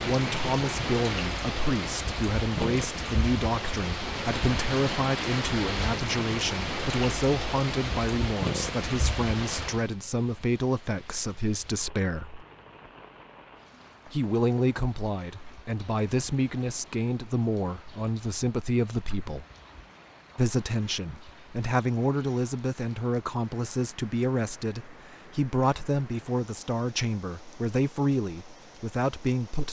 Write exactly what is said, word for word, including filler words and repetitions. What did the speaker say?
One Thomas Gilman, a priest who had embraced the new doctrine, had been terrified into an abjuration, but was so haunted by remorse that his friends dreaded some fatal effects of his despair. He willingly complied, and by this meekness gained the more on the sympathy of the people. His attention, and having ordered Elizabeth and her accomplices to be arrested, he brought them before the Star Chamber, where they freely, without being put